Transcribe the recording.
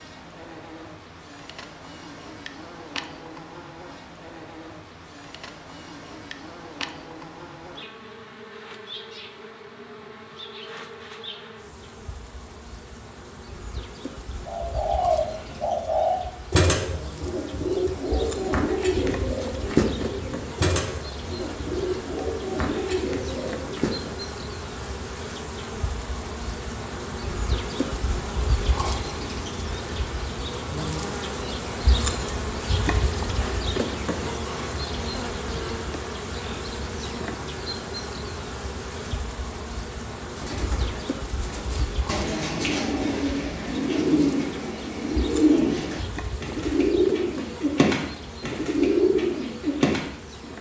(no speech)